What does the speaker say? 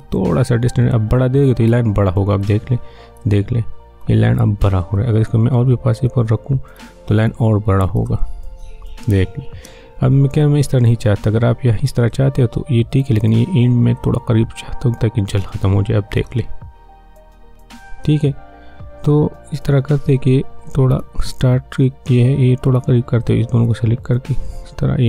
थोड़ा सा डिस्टेंस अब बढ़ा देगा तो ये लाइन बड़ा होगा। अब देख ले ये लाइन अब बड़ा हो रहा है। अगर इसको मैं और भी पास पर रखूँ तो लाइन और बड़ा होगा। देख ले अब मैं इस तरह नहीं चाहता। अगर आप यहाँ इस तरह चाहते हो तो ये ठीक है, लेकिन ये एंड में थोड़ा करीब चाहता हूँ ताकि जल ख़त्म हो जाए। अब देख ले ठीक है। तो इस तरह करते कि थोड़ा स्टार्ट ये है, ये थोड़ा करीब करते हो, इस दोनों को सेलेक्ट करके इस तरह